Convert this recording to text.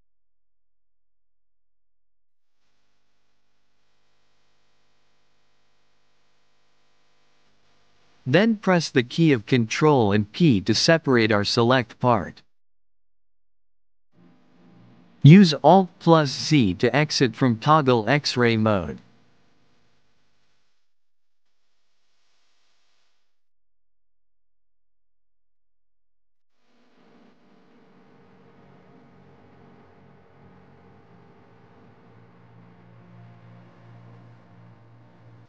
Then press the key of Ctrl and P to separate our select part. Use Alt+Z to exit from toggle X-ray mode.